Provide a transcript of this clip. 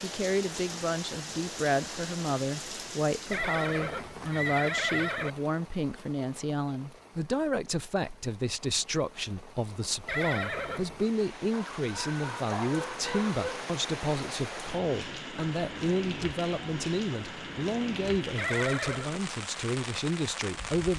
He carried a big bunch of deep red for her mother, white for Polly, and a large sheaf of warm pink for Nancy Ellen. The direct effect of this destruction of the supply has been the increase in the value of timber. Large deposits of coal and their early development in England long gave a great advantage to English industry over